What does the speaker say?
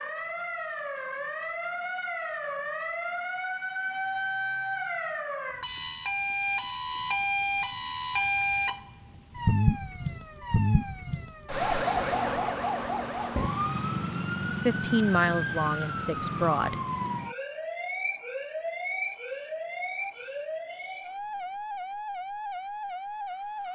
"15 miles long and 6 broad.